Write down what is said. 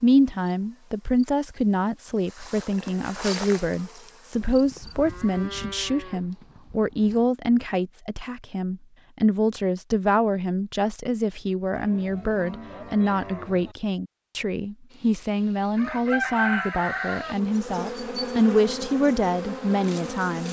Meantime the princess could not sleep for thinking of her Blue Bird. Suppose sportsmen should shoot him, or eagles and kites attack him, and vultures devour him just as if he were a mere bird and not a great king. Tree, he sang melancholy songs about her and himself, and wished he were dead many a time.